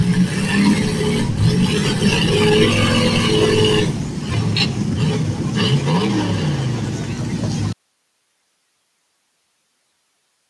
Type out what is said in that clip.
(no speech)